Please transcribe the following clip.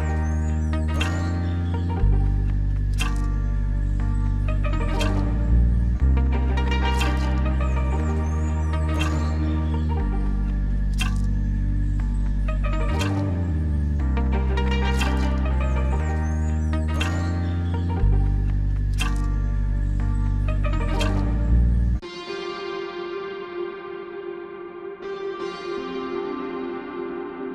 (no speech)